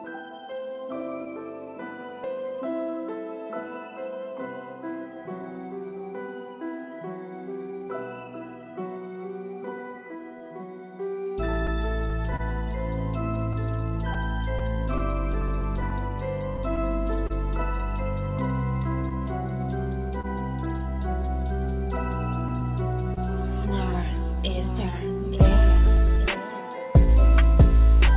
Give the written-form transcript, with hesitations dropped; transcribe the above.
(no speech)